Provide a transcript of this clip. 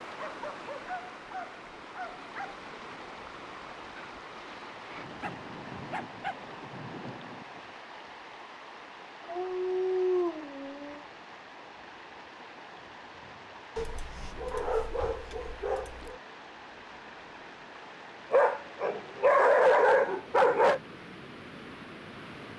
(no speech)